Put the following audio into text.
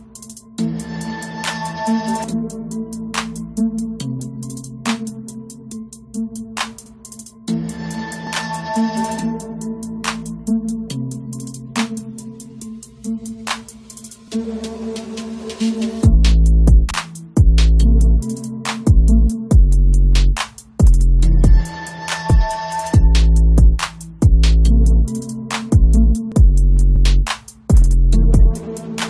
(no speech)